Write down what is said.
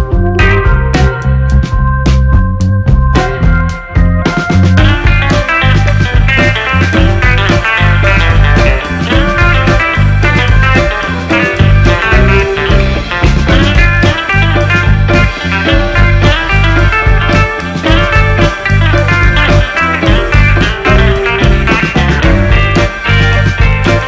(no speech)